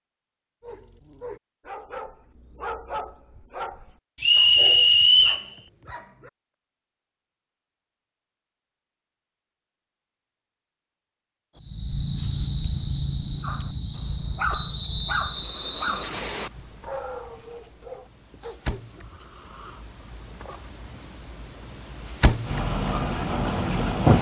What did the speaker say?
(no speech)